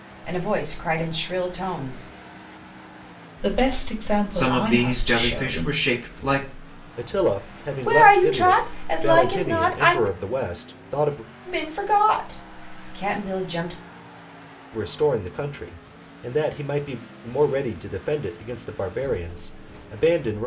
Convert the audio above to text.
and a voice cried in shrill tones. The best example Some of these jellyfish were shaped like... Attila, having Where are you, Trot? As like as not, Emperor of the West, thought of... Been forgot. Captain Bill jumped... restoring the country, and that he might be more ready to defend it against the barbarians, abandoned